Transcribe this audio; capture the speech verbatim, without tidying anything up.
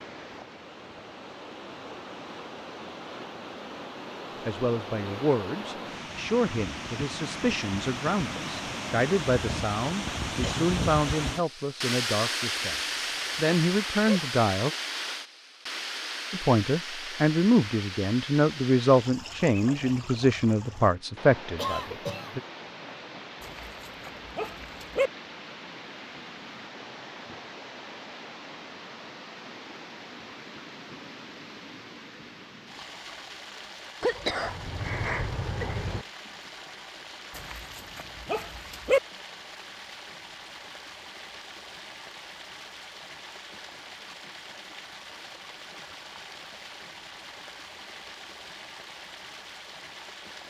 as well as by your words, assure him that his suspicions are groundless. Guided by the sound, he soon found him helpless in a dark recess. Then he returned the dial, the pointer, and removed it again to note the resultant change in the position of the parts affected by it.